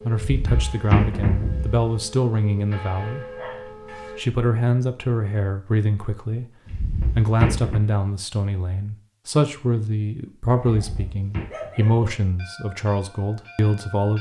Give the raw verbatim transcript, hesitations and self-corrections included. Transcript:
When her feet touched the ground again, the bell was still ringing in the valley. She put her hands up to her hair, breathing quickly, and glanced up and down the stony lane. Such were the, properly speaking, emotions of Charles Gold. Fields of olive